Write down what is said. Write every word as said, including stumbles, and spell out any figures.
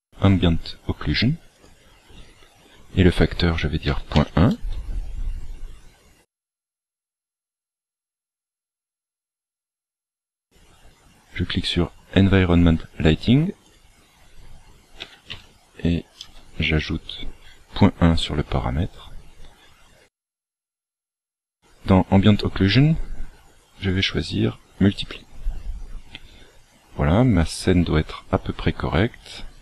ambient occlusion. Et le facteur, je vais dire zéro point un. Je clique sur Environment Lighting et j'ajoute zéro point un sur le paramètre. Dans Ambient Occlusion, je vais choisir Multiply. Voilà, ma scène doit être à peu près correcte.